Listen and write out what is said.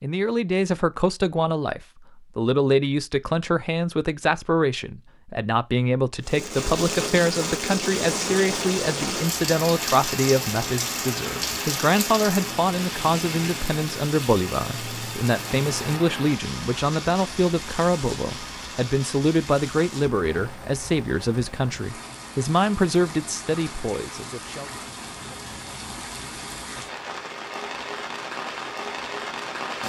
In the early days of her Costaguana life, the little lady used to clench her hands with exasperation at not being able to take the public affairs of the country as seriously as the incidental atrocity of methods deserved. His grandfather had fought in the cause of independence under Bolivar, in that famous English legion which on the battlefield of Carabobo had been saluted by the great liberator as saviors of his country. His mind preserved its steady poise as if sheltered.